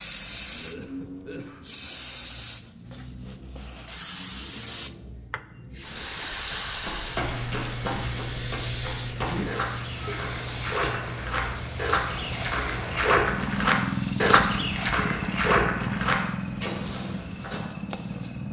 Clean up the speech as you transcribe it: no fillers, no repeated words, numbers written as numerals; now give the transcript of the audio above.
(no speech)